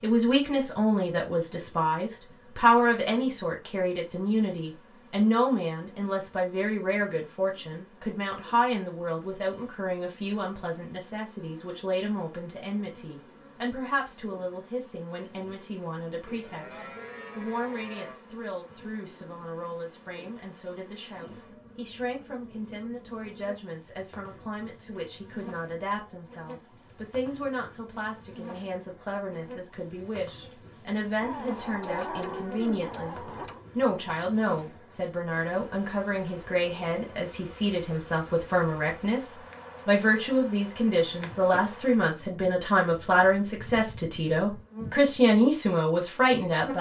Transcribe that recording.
It was weakness only that was despised. Power of any sort carried its immunity, and no man, unless by very rare good fortune, could mount high in the world without incurring a few unpleasant necessities which laid him open to enmity, and perhaps to a little hissing when enmity wanted a pretext. The warm radiance thrilled through Savonarola's frame, and so did the shout. He shrank from condemnatory judgments as from a climate to which he could not adapt himself. But things were not so plastic in the hands of cleverness as could be wished, and events had turned out inconveniently. "No, child, no," said Bernardo, uncovering his grey head as he seated himself with firm erectness. By virtue of these conditions, the last 3 months had been a time of flattering success to Tito. Cristianissimo was frightened at that.